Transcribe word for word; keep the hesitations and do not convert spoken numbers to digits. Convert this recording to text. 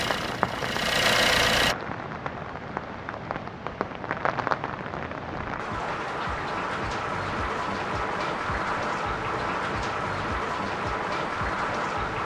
(no speech)